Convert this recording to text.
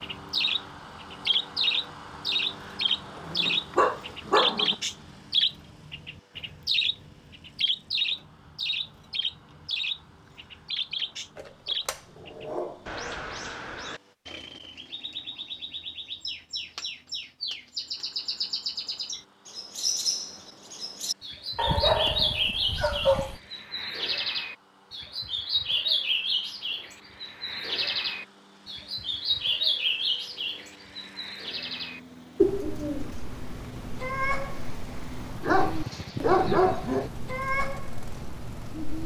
(no speech)